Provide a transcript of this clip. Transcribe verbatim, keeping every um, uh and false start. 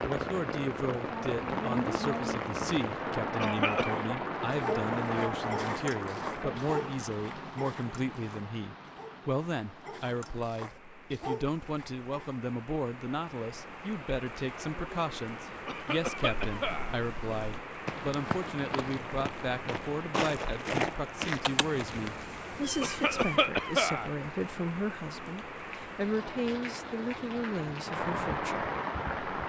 What Lord Diavolo did on the surface of the sea, Captain Nemo told me, I have done in the ocean's interior, but more easily, more completely than he. "Well, then," I replied, "if you don't want to welcome them aboard the Nautilus, you'd better take some precautions." "Yes, Captain," I replied, "but unfortunately we've brought back a horde of bipeds whose proximity worries me." Missus Fitzpatrick is separated from her husband, and retains the little remains of her fortune.